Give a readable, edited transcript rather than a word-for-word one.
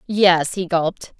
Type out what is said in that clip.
Yes, he gulped.